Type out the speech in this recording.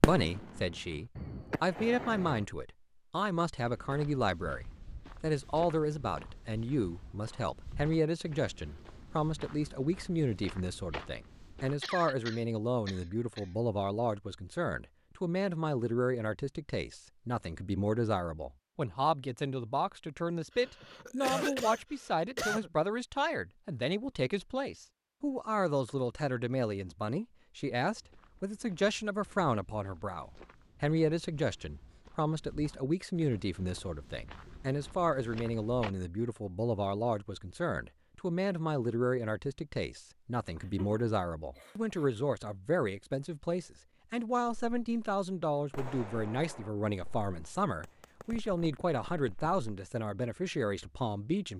"Bunny," said she, "I've made up my mind to it. I must have a Carnegie library. That is all there is about it, and you must help." Henrietta's suggestion promised at least a week's immunity from this sort of thing, and as far as remaining alone in the beautiful Bolivar Lodge was concerned, to a man of my literary and artistic tastes, nothing could be more desirable. When Hob gets into the box to turn the spit, Nob will watch beside it till his brother is tired, and then he will take his place. "Who are those little tatterdemalions, Bunny?" she asked, with a suggestion of a frown upon her brow. Henrietta's suggestion promised at least a week's immunity from this sort of thing, and as far as remaining alone in the beautiful Bolivar Lodge was concerned, to a man of my literary and artistic tastes, nothing could be more desirable. Winter resorts are very expensive places, and while $17,000 would do very nicely for running a farm in summer, we shall need quite $100,000 to send our beneficiaries to Palm Beach in